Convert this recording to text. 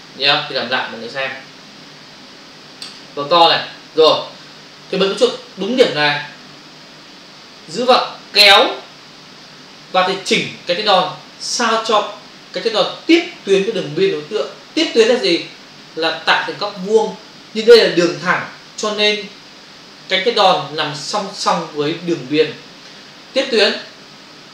nhá. Thì làm lại mọi người xem. Vào to này. Rồi. Thì bấm chuột đúng điểm này. Giữ vào kéo và thì chỉnh cái tay đòn sao cho cái tay đòn tiếp tuyến với đường biên đối tượng. Tiếp tuyến là gì? Là tạo thành góc vuông. Nhưng đây là đường thẳng cho nên cái đòn nằm song song với đường biên. Tiếp tuyến